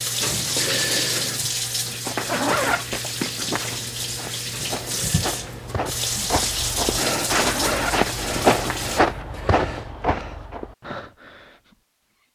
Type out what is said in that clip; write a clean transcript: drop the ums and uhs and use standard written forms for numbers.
(no speech)